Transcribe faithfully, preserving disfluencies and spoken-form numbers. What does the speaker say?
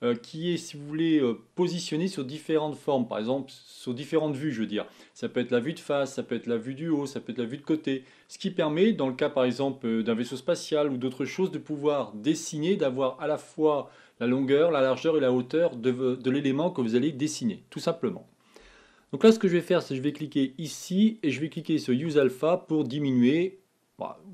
euh, qui est, si vous voulez, euh, positionné sur différentes formes, par exemple sur différentes vues, je veux dire. Ça peut être la vue de face, ça peut être la vue du haut, ça peut être la vue de côté. Ce qui permet, dans le cas par exemple d'un vaisseau spatial ou d'autres choses, de pouvoir dessiner, d'avoir à la fois la longueur, la largeur et la hauteur de, de l'élément que vous allez dessiner, tout simplement. Donc là, ce que je vais faire, c'est que je vais cliquer ici et je vais cliquer sur Use Alpha pour diminuer. Voilà.